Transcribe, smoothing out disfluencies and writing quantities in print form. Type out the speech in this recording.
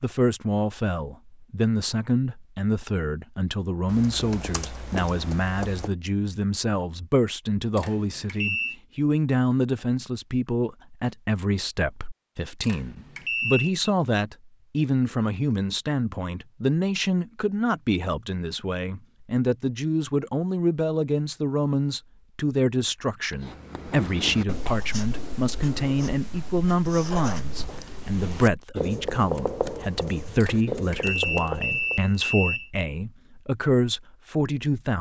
The first wall fell, then the second and the third, until the Roman soldiers, now as mad as the Jews themselves, burst into the holy city, hewing down the defenseless people at every step. 15. But he saw that, even from a human standpoint, the nation could not be helped in this way, and that the Jews would only rebel against the Romans to their destruction. Every sheet of parchment must contain an equal number of lines, and the breadth of each column had to be 30 letters wide. Hands for A occurs 42,000.